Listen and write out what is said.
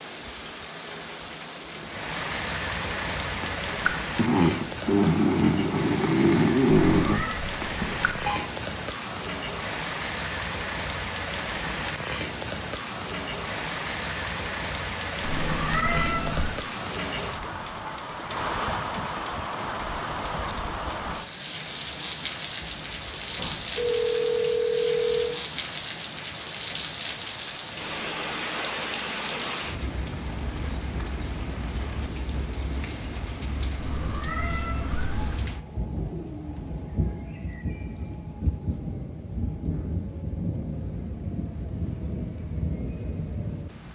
(no speech)